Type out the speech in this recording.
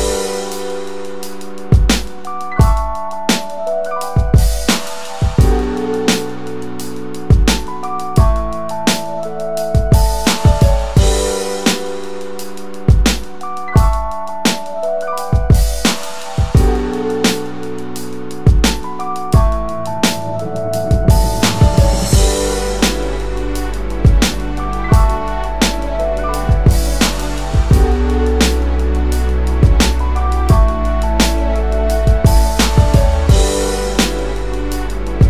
(no speech)